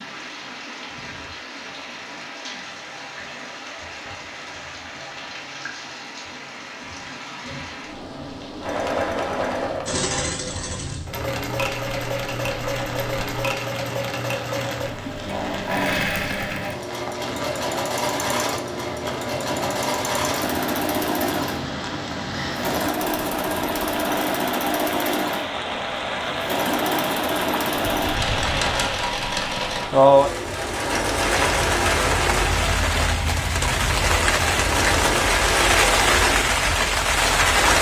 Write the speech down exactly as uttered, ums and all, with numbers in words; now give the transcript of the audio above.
So